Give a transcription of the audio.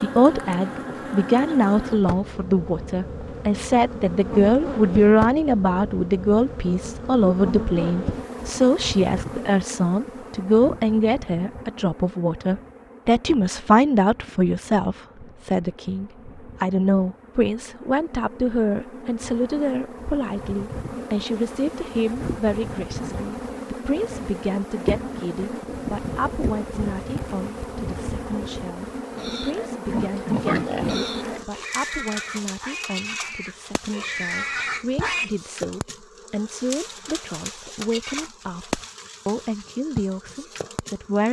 The old hag began now to long for the water, and said that the girl would be running about with the gold piece all over the plain. So she asked her son to go and get her a drop of water. "That you must find out for yourself," said the king. "I don't know." Prince went up to her and saluted her politely, and she received him very graciously. The prince began to get giddy, but up went Snati on to the second shelf. The prince began to get giddy, but up went Snati on to the second shelf. Prince did so, and soon the trolls wakened up and killed the oxen that were